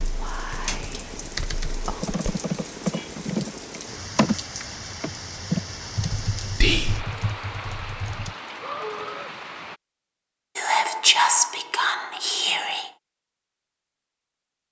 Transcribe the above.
You have just begun hearing